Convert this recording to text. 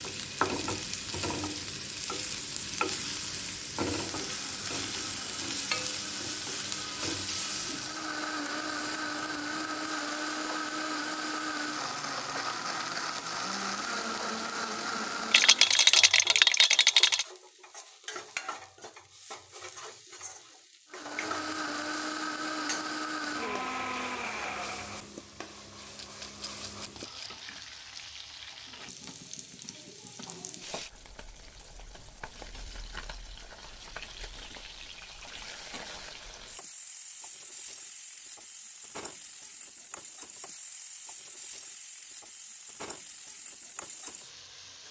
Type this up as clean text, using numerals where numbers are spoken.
(no speech)